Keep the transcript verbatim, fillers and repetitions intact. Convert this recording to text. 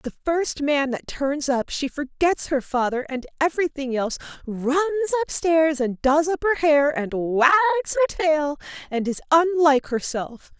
The first man that turns up, she forgets her father and everything else, runs upstairs and does up her hair and wags her tail, and is unlike herself.